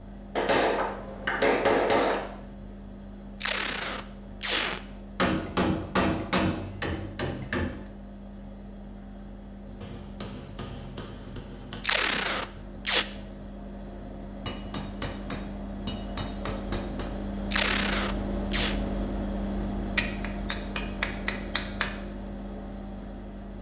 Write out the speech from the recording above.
(no speech)